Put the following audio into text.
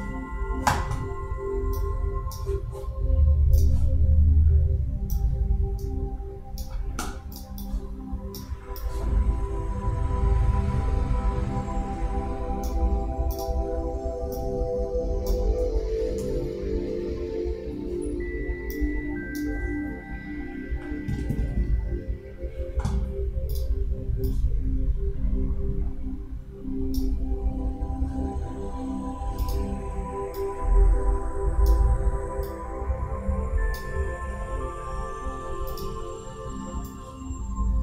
(no speech)